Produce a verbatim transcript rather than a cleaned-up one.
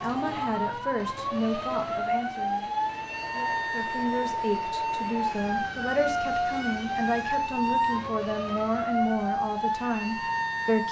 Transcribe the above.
Alma had at first no thought of answering it, yet her fingers ached to do so. The letters kept coming, and I kept on looking for them more and more all the time.